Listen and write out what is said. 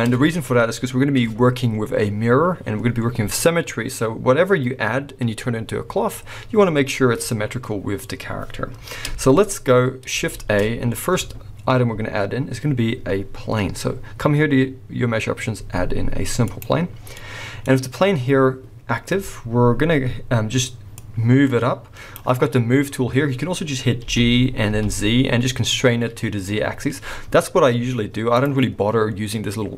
And the reason for that is because we're going to be working with a mirror and we're going to be working with symmetry. So whatever you add and you turn it into a cloth, you want to make sure it's symmetrical with the character. So let's go Shift A, and the first item we're going to add in is going to be a plane. So come here to your mesh options, add in a simple plane. And with the plane here active, we're going to just move it up. I've got the move tool here. You can also just hit G and then Z and just constrain it to the Z axis. That's what I usually do. I don't really bother using this little